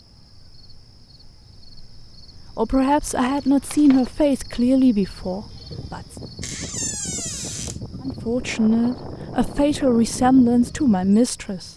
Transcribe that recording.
Or perhaps I had not seen her face clearly before, but unfortunate, a fatal resemblance to my mistress.